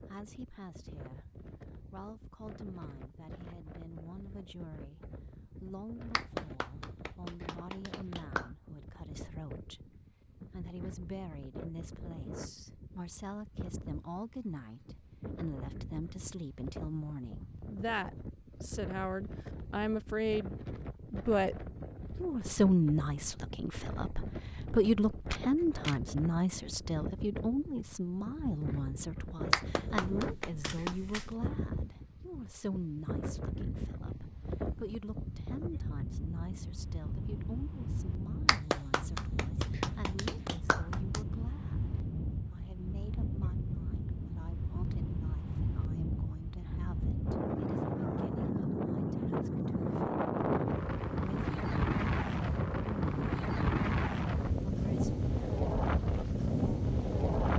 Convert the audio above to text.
As he passed here, Ralph called to mind that he had been one of a jury long before on the body of a man who had cut his throat, and that he was buried in this place. Marcella kissed them all good night and left them to sleep until morning. "That," said Howard, "I'm afraid, but..." "You are so nice looking, Philip, but you'd look 10 times nicer still if you'd only smile once or twice and look as though you were glad. You are so nice looking, Philip, but you'd look 10 times nicer still if you'd only smile once or twice and look as though you were glad. I have made up my mind what I want in life, and I am going to have it. It is the beginning of my task too, Philip. With you I have all my life, but there is fear that I may fall.